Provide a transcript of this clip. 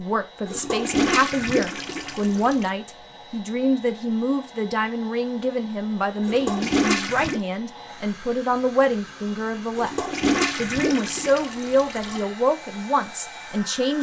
work for the space of half a year, when one night he dreamed that he moved the diamond ring given him by the maiden from his right hand and put it on the wedding finger of the left. The dream was so real that he awoke at once and changed